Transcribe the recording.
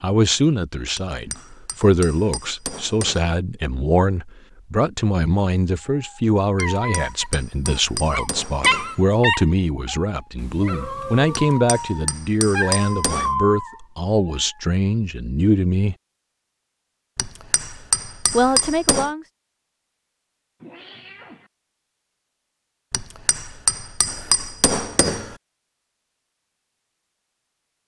I was soon at their side, for their looks, so sad and worn, brought to my mind the first few hours I had spent in this wild spot, where all to me was wrapped in gloom. When I came back to the dear land of my birth, all was strange and new to me. Well, to make a long...